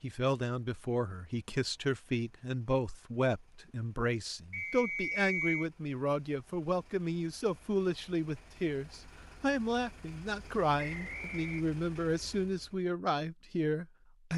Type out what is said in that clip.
He fell down before her. He kissed her feet, and both wept, embracing. "Don't be angry with me, Rodya, for welcoming you so foolishly with tears. I am laughing, not crying. You remember as soon as we arrived here, I